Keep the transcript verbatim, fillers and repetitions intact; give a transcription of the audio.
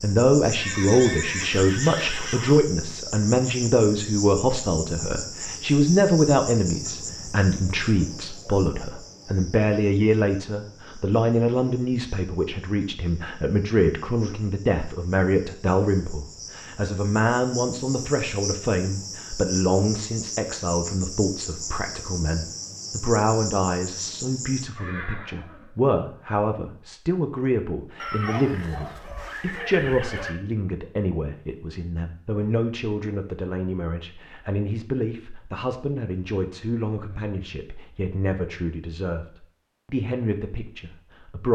and though as she grew older she showed much adroitness in managing those who were hostile to her, she was never without enemies, and intrigues followed her. And then barely a year later, the line in a London newspaper which had reached him at Madrid chronicling the death of Marriott Dalrymple, as of a man once on the threshold of fame, but long since exiled from the thoughts of practical men. The brow and eyes, so beautiful in the picture, were, however, still agreeable in the living room. If generosity lingered anywhere, it was in them. There were no children of the Delaney marriage, and in his belief, the husband had enjoyed too long a companionship he had never truly deserved. Lady Henry of the picture,